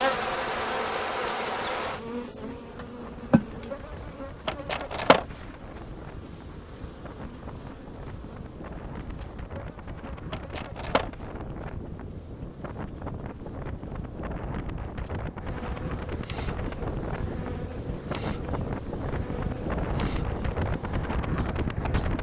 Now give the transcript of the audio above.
(no speech)